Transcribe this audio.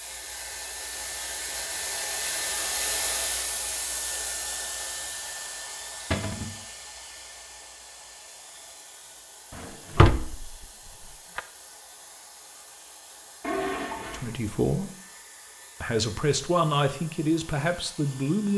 24. Has a pressed one. I think it is perhaps the gloomiest